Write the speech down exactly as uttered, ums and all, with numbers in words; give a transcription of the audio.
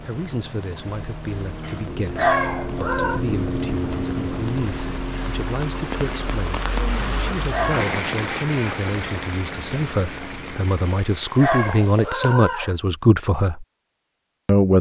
Her reasons for this might have been left to be guessed, but for the importunities of Uncle Niece, which obliged her to explain that she herself had shown any inclination to use the sofa, her mother might have scrupled being on it so much as was good for her. Whether